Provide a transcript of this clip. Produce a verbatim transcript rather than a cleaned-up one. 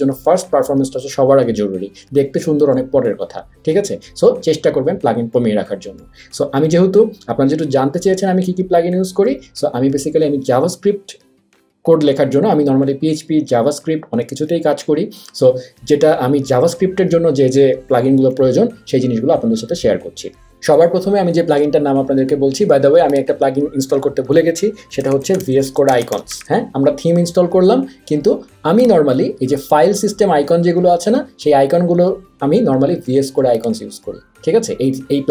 জন্য ফার্স্ট পারফরমেন্সটা তো সবার আগে জরুরি, দেখতে সুন্দর অনেক পরের কথা, ঠিক আছে? সো চেষ্টা করবেন প্লাগইন কমিয়ে রাখার জন্য। সো আমি যেহেতু আপনারা যেহেতু জানতে চেয়েছেন আমি কী কী প্লাগইন ইউজ করি, সো আমি বেসিক্যালি আমি জাভাস্ক্রিপ্ট কোড লেখার জন্য আমি নর্মালি পিএইচপি জাভাস্ক্রিপ্ট অনেক কিছুতেই কাজ করি। সো যেটা আমি জাভাস্ক্রিপ্টের জন্য যে যে প্লাগইনগুলো প্রয়োজন সেই জিনিসগুলো আপনাদের সাথে শেয়ার করছি। সবার প্রথমে আমি যে প্লাগইনটার নাম আপনাদেরকে বলছি, বাই দ্য ওয়ে আমি একটা প্লাগইন ইনস্টল করতে ভুলে গেছি, সেটা হচ্ছে ভিএস কোড আইকনস। হ্যাঁ, আমরা থিম ইনস্টল করলাম, কিন্তু আমি নর্মালি এই যে ফাইল সিস্টেম আইকন যেগুলো আছে না, সেই আইকনগুলো আমি normally VS code icons use করি, ঠিক আছে? এই এই